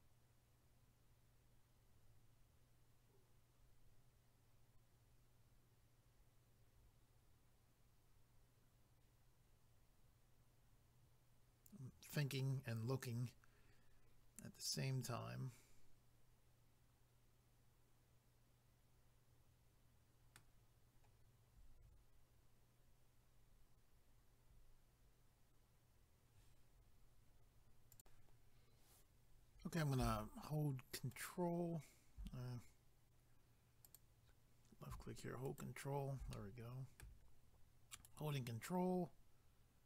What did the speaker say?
Thinking and looking at the same time. Okay, I'm gonna hold Control. Left click here, hold Control. There we go. Holding Control.